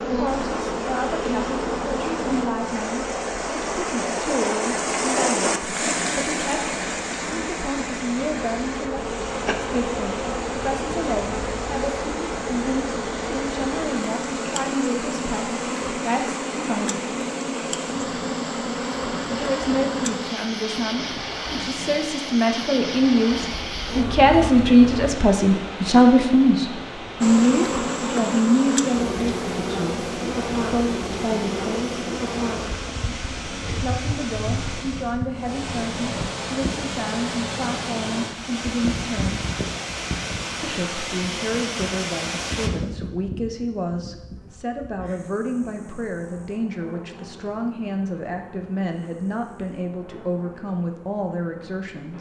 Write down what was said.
Which is so systematically in use and carelessly treated as pussy. Shall we finish? And you got a new yellow picture. Locking the door and drawing the heavy curtain, lifts it down and far falling and begins to turn. Bishop, the hurried giver by disturbance, weak as he was, set about averting by prayer the danger which the strong hands of active men had not been able to overcome with all their exertions.